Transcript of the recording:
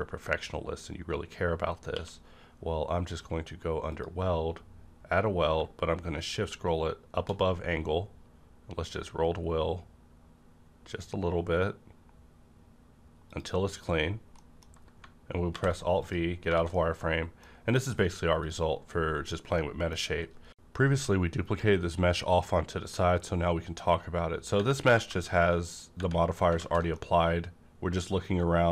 a perfectionist and you really care about this, well, I'm just going to go under weld, add a weld, but I'm going to shift scroll it up above angle. Let's just roll to will just a little bit until it's clean. And we'll press Alt V, get out of wireframe. And this is basically our result for just playing with Metashape. Previously, we duplicated this mesh off onto the side, so now we can talk about it. So this mesh just has the modifiers already applied. We're just looking around